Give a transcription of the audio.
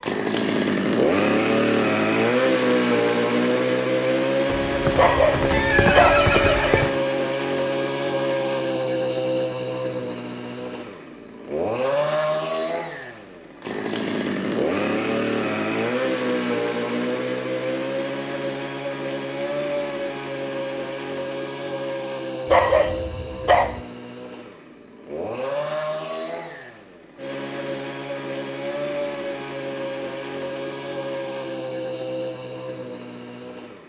(no speech)